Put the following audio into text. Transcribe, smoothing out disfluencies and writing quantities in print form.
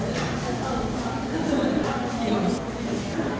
(no speech)